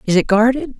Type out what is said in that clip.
Is it guarded?